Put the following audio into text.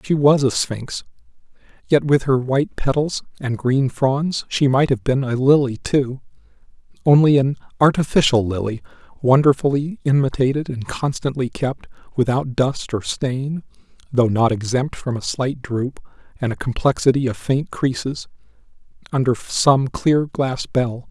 She was a sphinx. Yet with her white petals and green fronds, she might have been a lily too. Only an artificial lily, wonderfully imitated and constantly kept, without dust or stain, though not exempt from a slight droop and a complexity of faint creases, under some clear glass bell,